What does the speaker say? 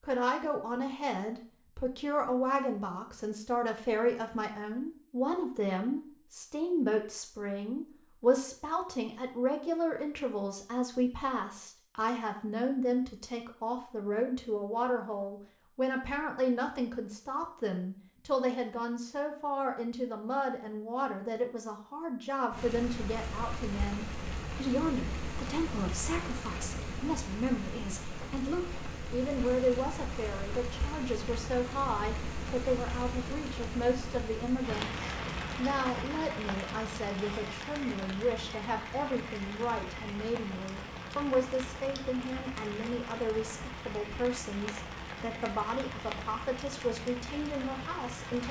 Could I go on ahead, procure a wagon box, and start a ferry of my own? One of them, Steamboat Spring, was spouting at regular intervals as we passed. I have known them to take off the road to a waterhole when apparently nothing could stop them, till they had gone so far into the mud and water that it was a hard job for them to get out again. But yonder, the Temple of Sacrifice, you must remember it is, and look, even where there was a ferry, the charges were so high that they were out of reach of most of the immigrants. Now let me, I said with a trembling wish to have everything right and maidenly, for was this faith in him and many other respectable persons, that the body of a prophetess was retained in her house until